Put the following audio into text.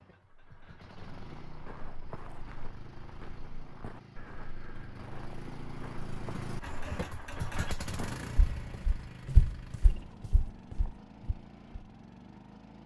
(no speech)